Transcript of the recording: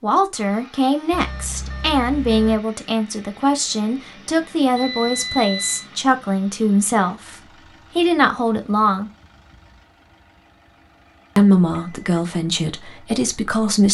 Walter came next, and being able to answer the question, took the other boy's place, chuckling to himself. He did not hold it long. "And Mamma," the girl ventured, "it is because Miss